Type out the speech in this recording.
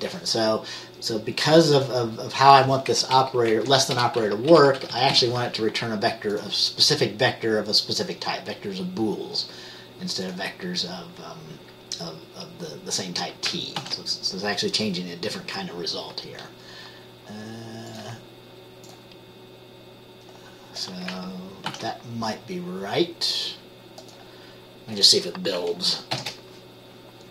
different. So because of how I want this less than operator to work, I actually want it to return a specific vector of a specific type, vectors of bools, instead of vectors of the same type t. So it's actually changing a different kind of result here. So that might be right. Let me just see if it builds.